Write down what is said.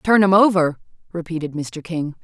"Turn 'em over," repeated Mr. King.